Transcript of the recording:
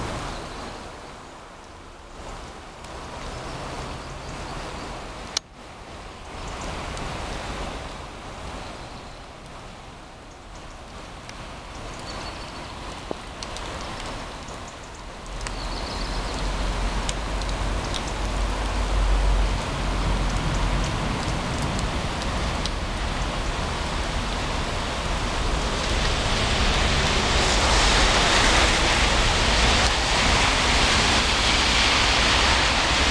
(no speech)